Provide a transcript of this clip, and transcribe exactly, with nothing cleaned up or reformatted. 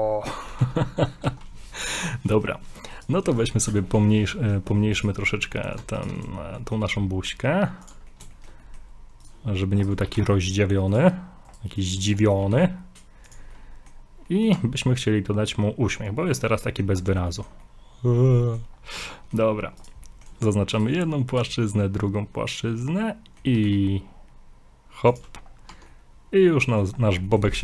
O. Dobra, no to weźmy sobie, pomniejsz, pomniejszymy troszeczkę ten, tą naszą buźkę, żeby nie był taki rozdziawiony, jakiś zdziwiony. I byśmy chcieli dodać mu uśmiech, bo jest teraz taki bez wyrazu. Dobra, zaznaczamy jedną płaszczyznę, drugą płaszczyznę i hop. I już nasz, nasz bobek się